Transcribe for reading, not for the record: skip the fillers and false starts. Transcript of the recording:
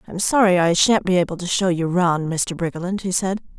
"I'm sorry I shan't be able to show you round, Mr. Briggerland," he said.